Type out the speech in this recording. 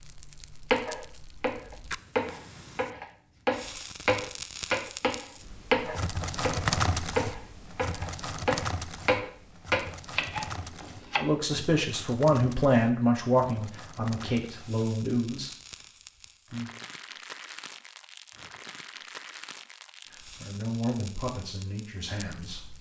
It looks suspicious for one who planned much walking on the caked, loam ooze. There are no more than puppets in nature's hands.